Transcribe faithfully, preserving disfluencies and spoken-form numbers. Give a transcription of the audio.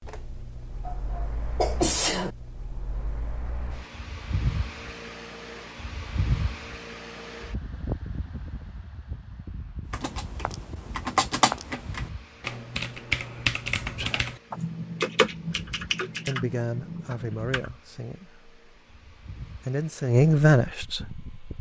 and began Ave Maria singing, and in singing vanished,